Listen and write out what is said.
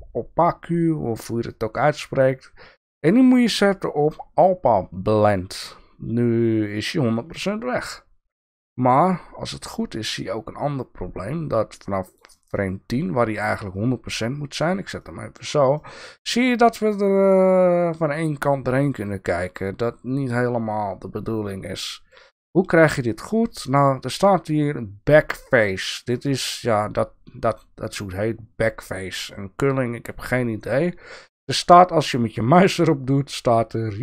Opaku, of hoe je het ook uitspreekt. En die moet je zetten op Alpha Blend. Nu is hij 100% weg. Maar als het goed is, zie je ook een ander probleem. Dat vanaf frame 10, waar hij eigenlijk 100% moet zijn. Ik zet hem even zo. Zie je dat we er van één kant erheen kunnen kijken. Dat niet helemaal de bedoeling is. Hoe krijg je dit goed? Nou, er staat hier backface. Dit is, ja, dat zoet heet backface. En culling, ik heb geen idee. Er staat, als je met je muis erop doet, staat er